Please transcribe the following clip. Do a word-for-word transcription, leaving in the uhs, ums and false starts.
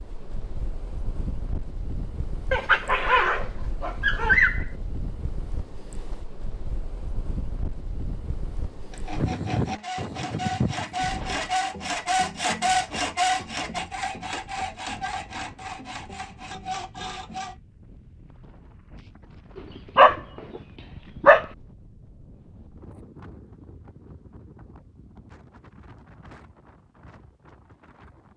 (no speech)